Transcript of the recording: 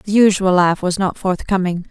The usual laugh was not forthcoming.